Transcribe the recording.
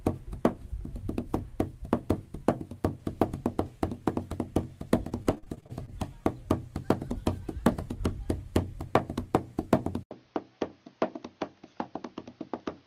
(no speech)